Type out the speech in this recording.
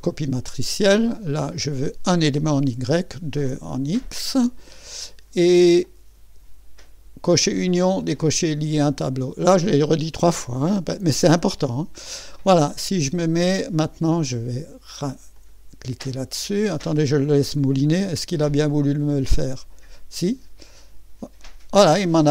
copie matricielle. Là, je veux un élément en Y, 2 en X. Et cocher union, décocher, lier un tableau. Là, je l'ai redit 3 fois, hein, mais c'est important. Hein. Voilà, si je me mets, maintenant, je vais cliquer là-dessus. Attendez, je le laisse mouliner. Est-ce qu'il a bien voulu me le faire? Si. Voilà, il m'en a